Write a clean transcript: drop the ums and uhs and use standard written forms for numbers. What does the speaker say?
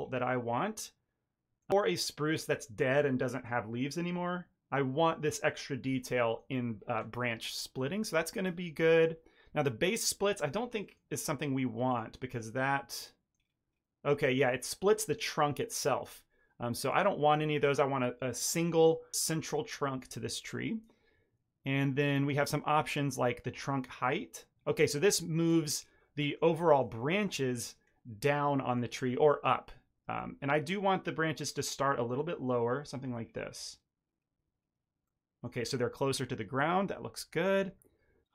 that I want, or a spruce that's dead and doesn't have leaves anymore, I want this extra detail in branch splitting. So that's going to be good. Now the base splits, I don't think is something we want because that, okay, yeah, it splits the trunk itself. So I don't want any of those. I want a single central trunk to this tree. And then we have some options like the trunk height. Okay, so this moves the overall branches down on the tree or up. And I do want the branches to start a little bit lower, something like this. Okay, so they're closer to the ground. That looks good.